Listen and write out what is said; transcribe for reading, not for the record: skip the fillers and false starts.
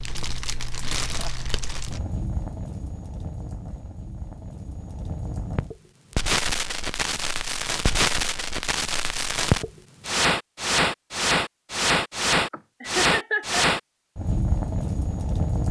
(no speech)